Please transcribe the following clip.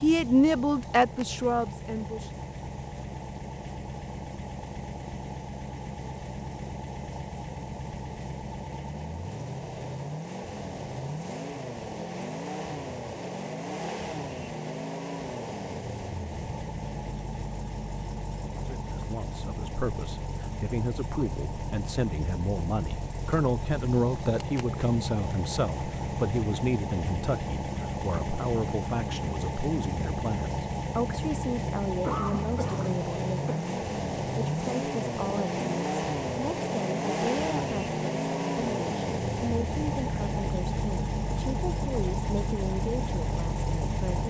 He had nibbled at the shrubs and bushes. At once of his purpose, giving his approval and sending him more money. Colonel Kenton wrote that he would come south himself, but he was needed in Kentucky, where a powerful faction was opposing their plans. Oakes received Elliot in the most agreeable manner, which placed us all at ease. Next day, as we were at breakfast at the mansion, the Masons and Carpenters came, the chief of police making an engagement last night for an